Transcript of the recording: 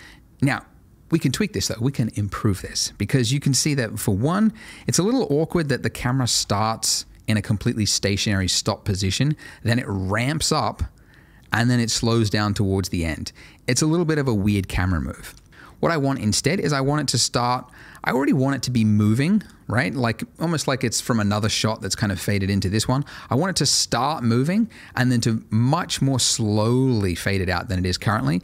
Now, we can tweak this though. We can improve this because you can see that for one, it's a little awkward that the camera starts in a completely stationary stop position, then it ramps up and then it slows down towards the end. It's a little bit of a weird camera move. What I want instead is I want it to start, I already want it to be moving, right? Like almost like it's from another shot that's kind of faded into this one. I want it to start moving and then to much more slowly fade it out than it is currently.